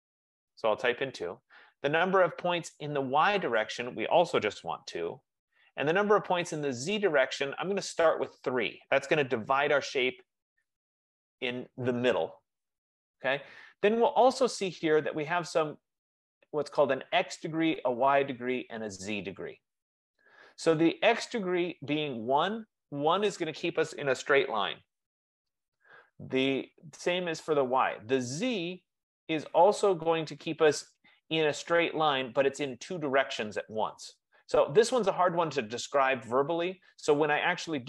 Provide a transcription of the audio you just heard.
So I'll type in 2. The number of points in the y direction, we also just want 2. And the number of points in the z direction, I'm going to start with 3. That's going to divide our shape in the middle. Okay. Then we'll also see here that we have some what's called an x degree, a y degree, and a z degree. So the x degree being 1, 1 is going to keep us in a straight line. The same is for the y. The z is also going to keep us in a straight line, but it's in 2 directions at once. So this one's a hard one to describe verbally. So when I actually